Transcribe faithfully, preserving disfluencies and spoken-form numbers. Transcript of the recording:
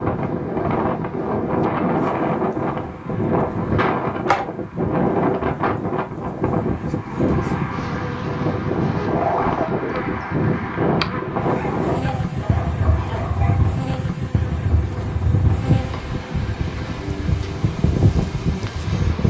(no speech)